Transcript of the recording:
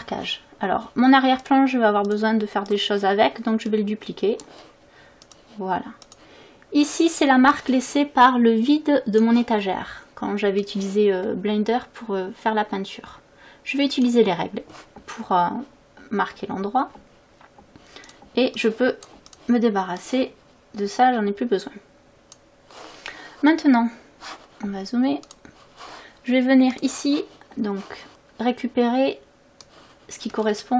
marquage. Alors, mon arrière-plan, je vais avoir besoin de faire des choses avec, donc je vais le dupliquer. Voilà. Ici, c'est la marque laissée par le vide de mon étagère, quand j'avais utilisé Blender pour faire la peinture. Je vais utiliser les règles pour marquer l'endroit. Et je peux me débarrasser de ça, j'en ai plus besoin. Maintenant, on va zoomer. Je vais venir ici, donc récupérer ce qui correspond